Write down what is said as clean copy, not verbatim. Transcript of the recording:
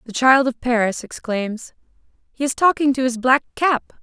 The child of Paris exclaims, "He is talking to his black cap."